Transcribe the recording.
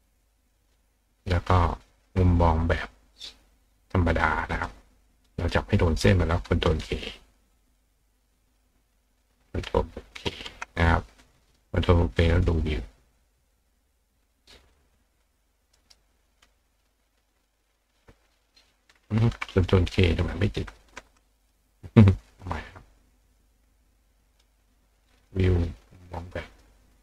แล้วก็มุมมองแบบธรรมดานะครับเราจับให้โดนเส้นมาแล้วCtrl K Ctrl K นะครับCtrl Kแล้วดูวิวCtrl Kทำไมไม่ติดทำไมครับวิวมองแบบ